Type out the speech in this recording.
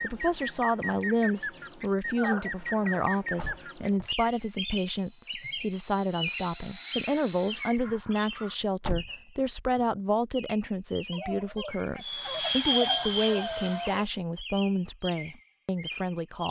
The professor saw that my limbs were refusing to perform their office, and in spite of his impatience, he decided on stopping. At intervals, under this natural shelter, there spread out vaulted entrances and beautiful curves, into which the waves came dashing with foam and spray, paying the friendly call.